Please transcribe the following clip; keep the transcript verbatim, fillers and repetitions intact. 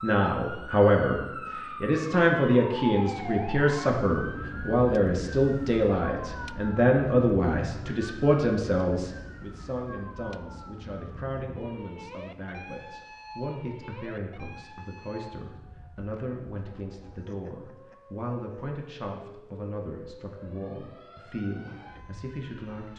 Now, however, it is time for the Achaeans to prepare supper while there is still daylight, and then otherwise to disport themselves with song and dance, which are the crowning ornaments of a banquet. One hit a bearing post of the cloister, another went against the door, while the pointed shaft of another struck the wall, feel as if he should like